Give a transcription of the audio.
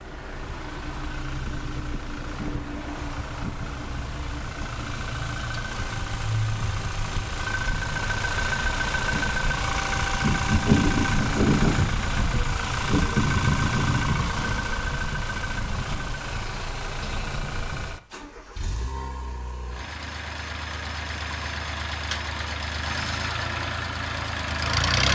(no speech)